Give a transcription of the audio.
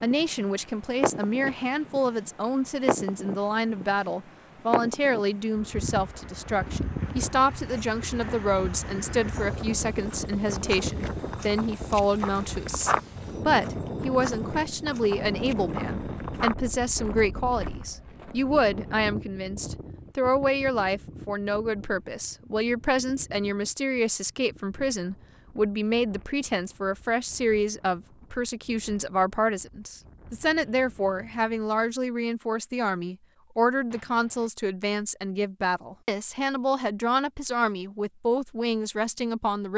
A nation which can place a mere handful of its own citizens in the line of battle voluntarily dooms herself to destruction." He stopped at the junction of the roads and stood for a few seconds in hesitation. Then he followed Malchus. But he was unquestionably an able man, and possessed some great qualities. You would, I am convinced, throw away your life for no good purpose, while your presence and your mysterious escape from prison would be made the pretense for a fresh series of persecutions of our partisans. The Senate, therefore, having largely reinforced the army, ordered the consuls to advance and give battle. Hannibal had drawn up his army with both wings resting upon the